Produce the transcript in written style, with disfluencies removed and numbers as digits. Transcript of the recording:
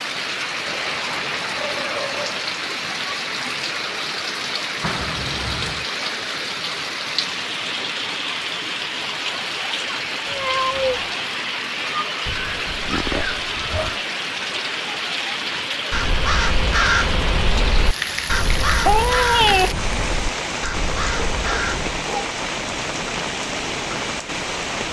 (no speech)